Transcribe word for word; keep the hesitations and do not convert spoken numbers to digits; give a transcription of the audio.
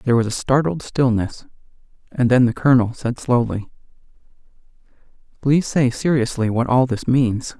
There was a startled stillness, and then the colonel said slowly, "Please say seriously what all this means."